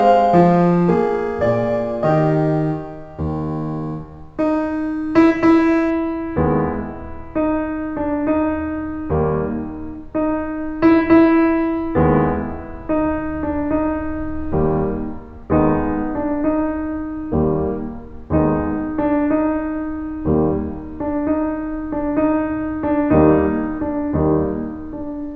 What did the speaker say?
(no speech)